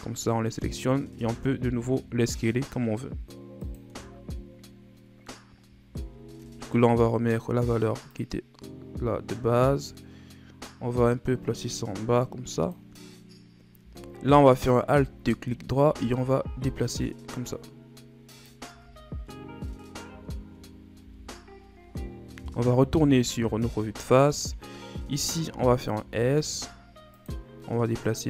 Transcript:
Comme ça, on les sélectionne et on peut de nouveau les scaler comme on veut. Du coup, là, on va remettre la valeur qui était là de base. On va un peu placer ça en bas comme ça. Là, on va faire un Alt de clic droit et on va déplacer comme ça. On va retourner sur notre revue de face. Ici, on va faire un S. On va déplacer